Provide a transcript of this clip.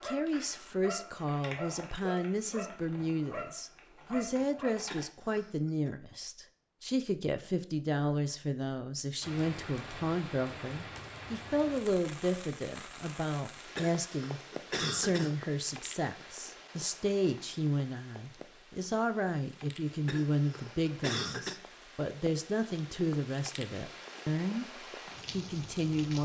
Carrie's first call was upon Mrs. Bermudez, whose address was quite the nearest. She could get $50 for those if she went to a pawnbroker. He felt a little diffident about asking concerning her success. The stage, he went on, is all right if you can be one of the big guns, but there's nothing to the rest of it. And he continued more